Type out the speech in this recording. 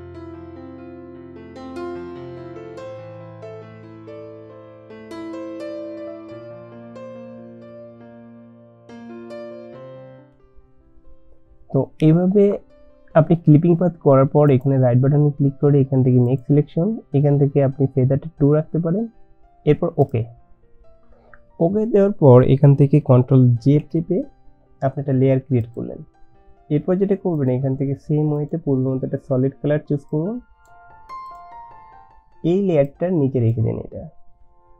তো এইভাবে আপনি ক্লিপিং পাথ করার পর এখানে রাইট বাটনে ক্লিক করে এখান থেকে মেক সিলেকশন, এখান থেকে আপনি ফেদারটা 2 রাখতে পারেন, এরপর ওকে দেওয়ার পর এখান থেকে কন্ট্রোল জে চেপে আপনি একটা লেয়ার ক্রিয়েট করলেন। এরপর যেটা করবেন এখান থেকে সেম ওয়েতে পূর্বের মতো একটা সলিড কালার চুজ করুন, এই লেয়ারটার নিচে রেখে দিন এটা।